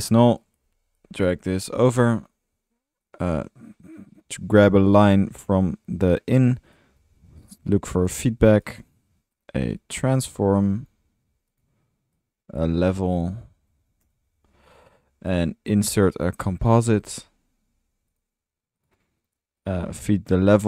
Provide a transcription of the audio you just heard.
null, drag this over, to grab a line from the in, look for feedback, a transform, a level, and insert a composite, feed the level